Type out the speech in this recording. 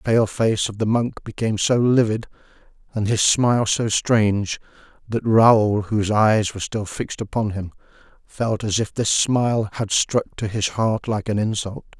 pale face of the monk became so livid, and his smile so strange, that Raoul, whose eyes were still fixed upon him, felt as if this smile had struck to his heart like an insult.